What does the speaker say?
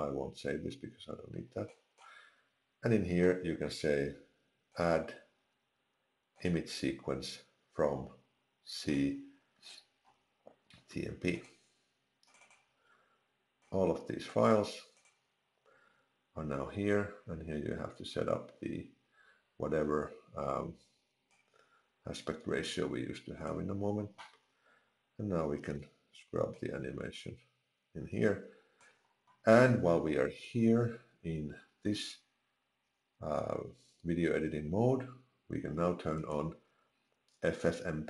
I won't save this because I don't need that. And in here you can say add image sequence from CTMP. All of these files are now here, and here you have to set up the whatever aspect ratio we used to have in a moment. And now we can scrub the animation in here. And while we are here in this video editing mode, we can now turn on FFmpeg